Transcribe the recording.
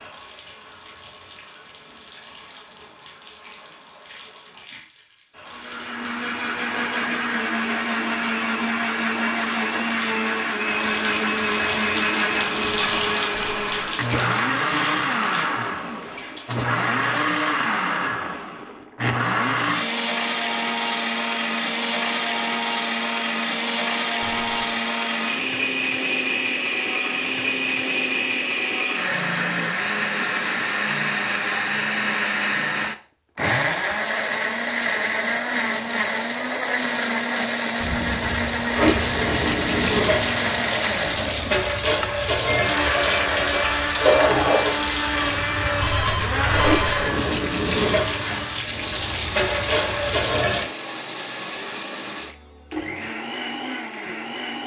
(no speech)